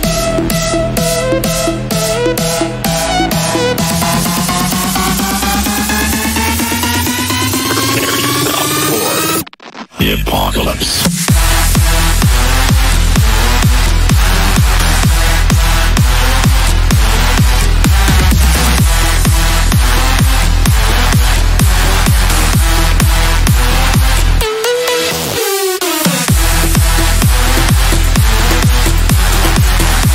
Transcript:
The apocalypse.